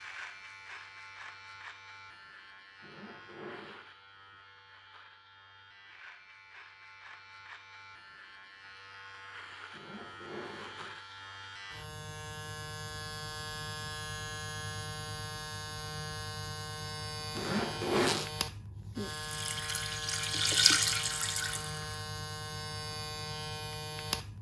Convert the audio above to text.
(no speech)